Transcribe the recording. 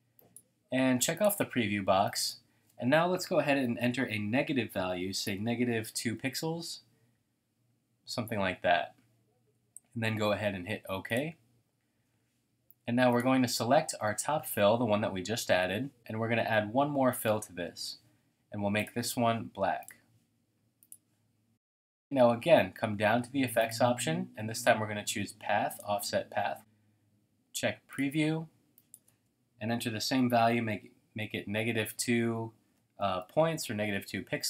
and check off the preview box. And now let's go ahead and enter a negative value, say -2 pixels, something like that. And then go ahead and hit OK. And now we're going to select our top fill, the one that we just added, and we're going to add one more fill to this. And we'll make this one black. Now again, come down to the effects option, and this time we're going to choose path, offset path. Check preview, and enter the same value, make it -2 points or -2 pixels.